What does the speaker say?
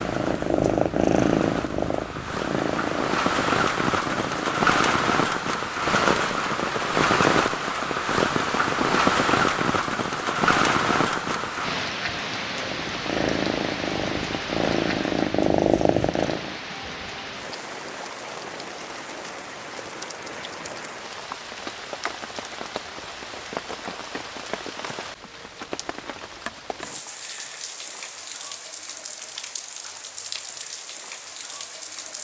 (no speech)